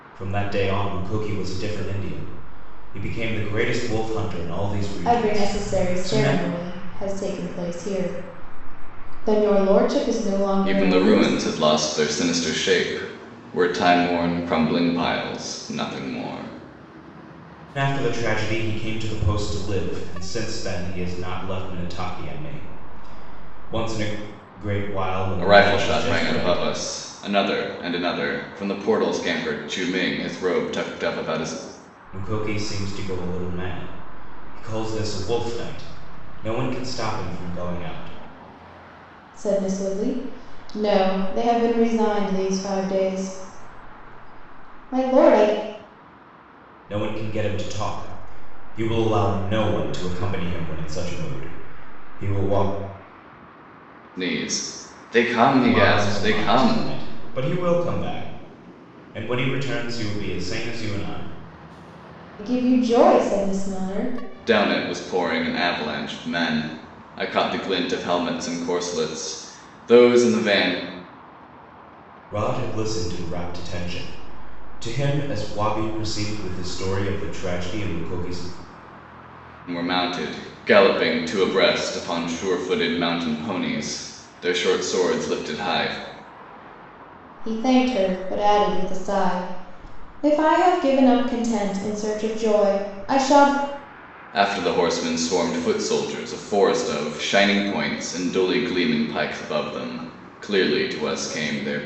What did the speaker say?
From that day on, Mukoki was a different Indian. He became the greatest wolf hunter in all these regions. Every necessary ceremony has taken place here. Then your lordship is no longer... Even the ruins have lost their sinister shape. We're time-worn, crumbling piles, nothing more. After the tragedy, he came to the post to live, and since then he has not left Minotaki and me. Once in a great while... A rifle shot rang out above us. Another, and another. From the portal scampered Chu Ming, his robe tucked up about his... Mukoki seems to go a little mad. He calls this a wolf night. No one can stop him from going out. Said Miss Woodley. No, they have been resigned these 5 days. My lord, No one can get him to talk. He will allow no one to accompany him when in such a mood. He will walk... Knees. They come, he gasps, they come. But he will come back. And when he returns, he will be as sane as you and I. I give you joy, said Miss Milner. Down it was pouring an avalanche of men. I caught the glint of helmets and corselets. Those in the van. Rod had listened in rapt attention. To him, as Wabi proceeded with his story of the tragedy of Mukoki's... were mounted, galloping two abreast upon sure-footed mountain ponies, their short swords lifted high. He thanked her, but added with a sigh, If I have given up content in search of joy, I shall... After the horsemen swarmed foot soldiers, a forest of shining points and dully gleaming pikes above them. Clearly to us came their